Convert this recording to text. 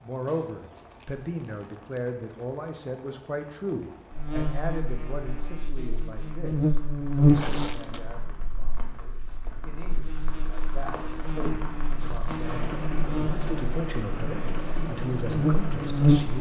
Moreover, Peppino declared that all I said was quite true, and added that what in Sicily is like this, and we shook hands after, in England is like that. Quoth Mastro: "Basta ti faccio notare che tu es as accomplished as she